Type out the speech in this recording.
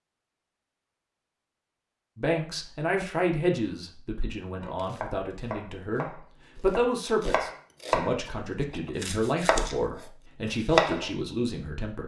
"Banks, and I've tried hedges," the pigeon went on without attending to her. "But those serpents so much contradicted in her life before," and she felt that she was losing her temper.